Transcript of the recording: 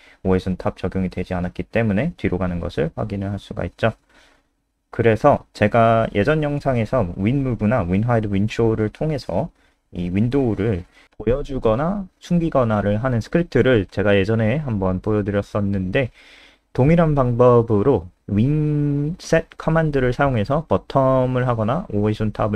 5의 순탑 적용이 되지 않았기 때문에 뒤로 가는 것을 확인을 할 수가 있죠. 그래서 제가 예전 영상에서 윈무브나 윈하이드, 윈쇼를 통해서 이 윈도우를 보여주거나 숨기거나를 하는 스크립트를 제가 예전에 한번 보여드렸었는데, 동일한 방법으로 윈셋 커맨드를 사용해서 버텀을 하거나 5의 순탑을